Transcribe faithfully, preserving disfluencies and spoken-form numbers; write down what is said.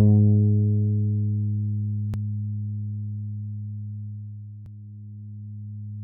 (no speech)